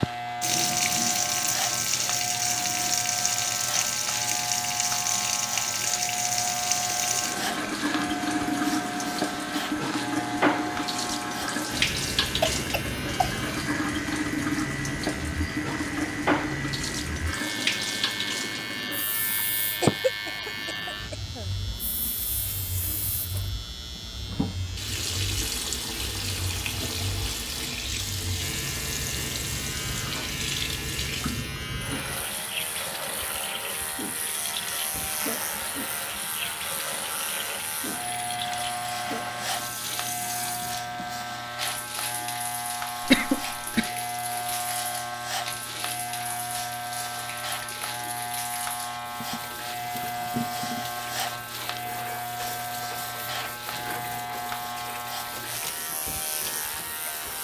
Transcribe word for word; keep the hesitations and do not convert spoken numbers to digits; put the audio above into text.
(no speech)